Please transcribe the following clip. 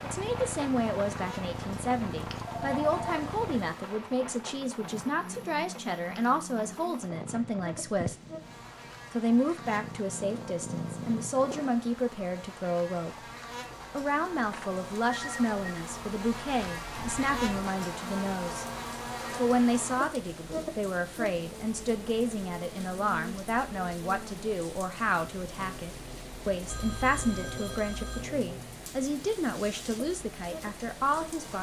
It's made the same way it was back in 1870, by the old-time Colby method, which makes a cheese which is not so dry as cheddar and also has holes in it, something like Swiss. So they moved back to a safe distance, and the soldier monkey prepared to throw a rope. A round mouthful of luscious mellowness with a bouquet, a snapping reminder to the nose. But when they saw the gigaboo, they were afraid, and stood gazing at it in alarm, without knowing what to do or how to attack it. And fastened it to a branch of the tree, as he did not wish to lose the kite after all his